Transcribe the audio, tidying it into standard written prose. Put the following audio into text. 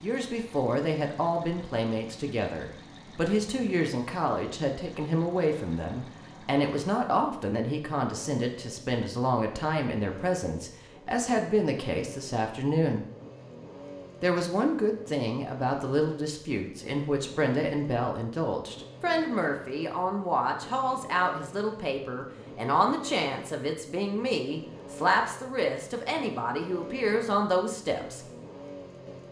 Years before, they had all been playmates together, but his 2 years in college had taken him away from them, and it was not often that he condescended to spend as long a time in their presence as had been the case this afternoon. There was one good thing about the little disputes in which Brenda and Belle indulged. Friend Murphy, on watch, hauls out his little paper, and on the chance of its being me, slaps the wrist of anybody who appears on those steps.